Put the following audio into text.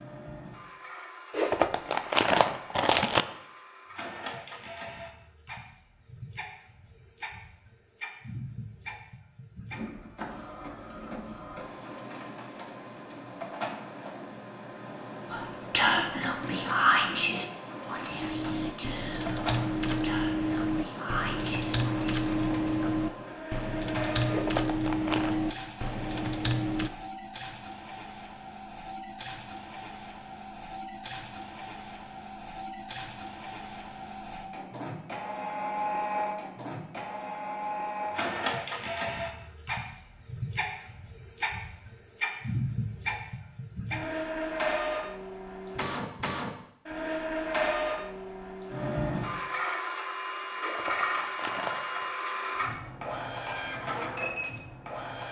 Don't look behind you. Whatever you do, don't look behind you.